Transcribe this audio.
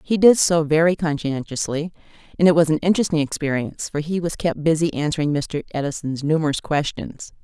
He did so very conscientiously, and it was an interesting experience, for he was kept busy answering Mr. Edison's numerous questions.